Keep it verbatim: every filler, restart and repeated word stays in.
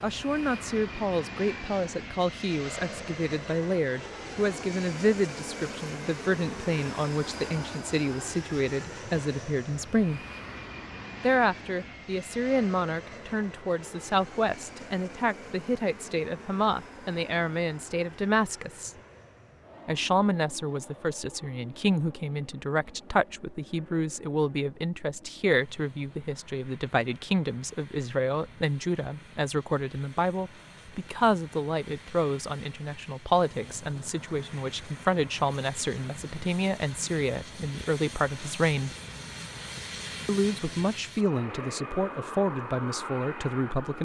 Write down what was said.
Ashur-natsir-pal's great palace at Kalkhi was excavated by Layard, who has given a vivid description of the verdant plain on which the ancient city was situated as it appeared in spring. Thereafter, the Assyrian monarch turned towards the southwest and attacked the Hittite state of Hamath and the Aramaean state of Damascus. As Shalmaneser was the first Assyrian king who came into direct touch with the Hebrews, it will be of interest here to review the history of the divided kingdoms of Israel and Judah, as recorded in the Bible, because of the light it throws on international politics and the situation which confronted Shalmaneser in Mesopotamia and Syria in the early part of his reign. It alludes with much feeling to the support afforded by Miss Fuller to the Republican